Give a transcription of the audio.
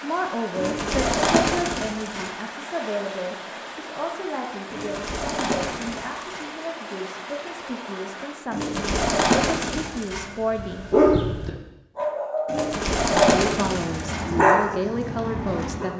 Moreover, the surplus energy access available is also likely to get expended in the acquisition of goods for conspicuous consumption or conspicuous hoarding. New followers, more gaily colored boats that